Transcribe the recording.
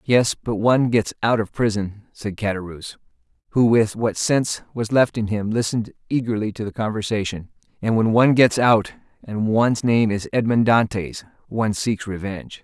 "Yes, but one gets out of prison," said Caderousse, who, with what sense was left in him, listened eagerly to the conversation. "And when one gets out, and one's name is Edmond Dantès, one seeks revenge."